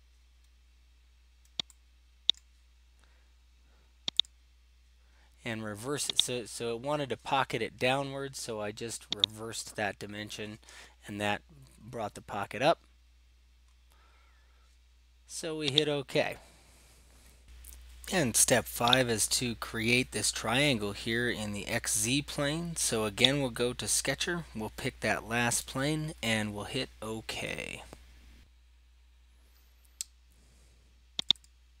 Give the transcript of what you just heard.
and reverse it. So it wanted to pocket it downwards, so I just reversed that dimension, and that brought the pocket up. So we hit OK. And step 5 is to create this triangle here in the XZ plane. So again, we'll go to Sketcher, we'll pick that last plane, and we'll hit OK.